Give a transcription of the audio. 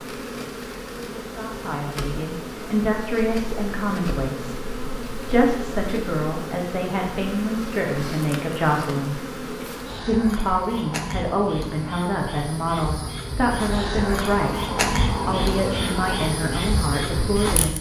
Docile reading, industrious and commonplace. Just such a girl as they had vainly striven to make of Jocelyn, to whom Pauline had always been held up as a model. Thought her husband was right, albeit she might in her own heart deplore the